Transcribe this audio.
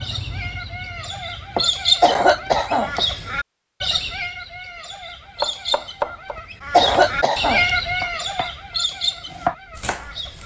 (no speech)